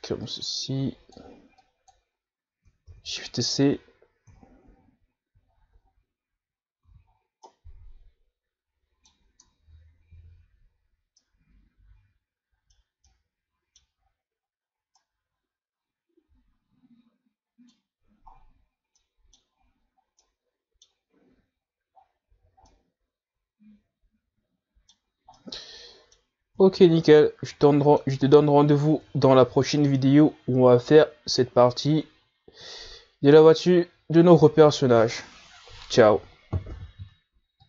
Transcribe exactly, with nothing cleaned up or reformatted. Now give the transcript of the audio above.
comme ceci. Shift C. Ok, nickel, je, je te donne rendez-vous dans la prochaine vidéo où on va faire cette partie de la voiture de nos personnages. Ciao.